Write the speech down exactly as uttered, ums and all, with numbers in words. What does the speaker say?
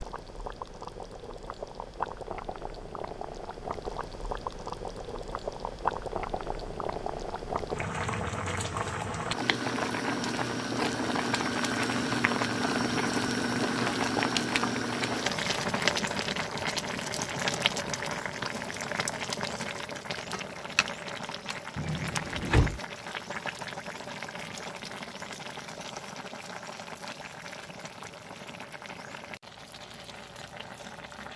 (no speech)